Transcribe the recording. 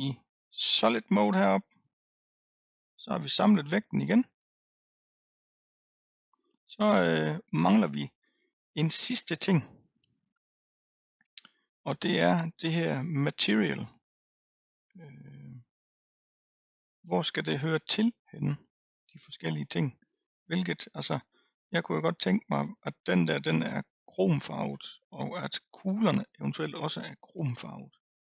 i Solid Mode heroppe. Så har vi samlet vægten igen. Så mangler vi en sidste ting. Og det er det her material. Hvor skal det høre til henne? De forskellige ting. Hvilket, altså, jeg kunne godt tænke mig, at den er kromfarvet, og at kuglerne eventuelt også er kromfarvet.